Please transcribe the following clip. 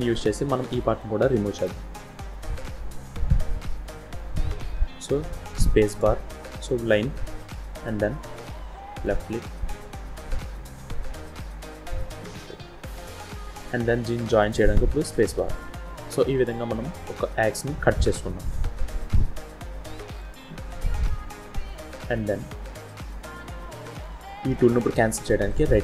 Use చేసి మనం ఈ పార్ట్ని కూడా రిమూవ్ చేద్దాం. So space bar, so line and then left click and then దీన్ని జాయిన్ చేయడానికి ఇప్పుడు స్పేస్ బార్. సో ఈ విధంగా మనం ఒక యాక్స్ని కట్ చేసుకున్నాం. అండ్ దెన్ ఈ టూల్ని ఇప్పుడు క్యాన్సిల్ చేయడానికి రైట్